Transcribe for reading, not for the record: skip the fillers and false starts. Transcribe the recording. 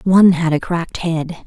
One had a cracked head.